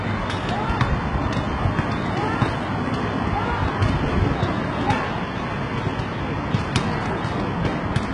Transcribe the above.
(no speech)